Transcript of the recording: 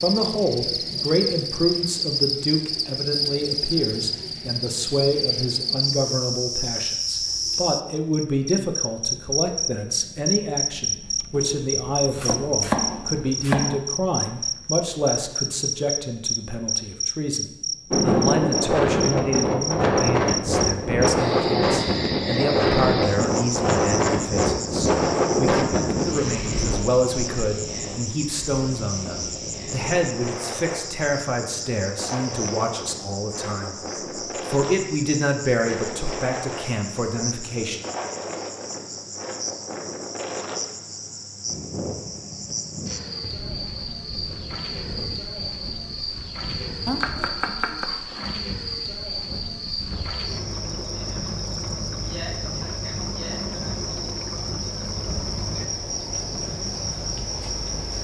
From the whole, great imprudence of the Duke evidently appears, and the sway of his ungovernable passions. But it would be difficult to collect thence any action which in the eye of the law could be deemed a crime, much less could subject him to the penalty of treason. The line of the torch illuminated only their bayonets, their bears' handles, and the upper part of their uneasy and angry faces. We collected the remains as well as we could, and heaped stones on them. The head, with its fixed, terrified stare, seemed to watch us all the time. For it we did not bury, but took back to camp for identification.